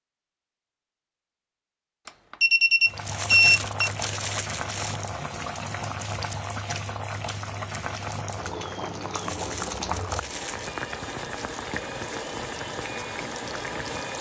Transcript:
(no speech)